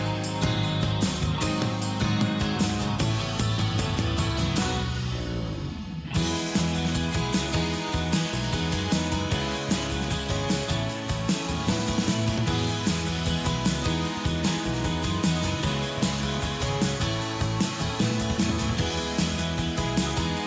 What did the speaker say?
(no speech)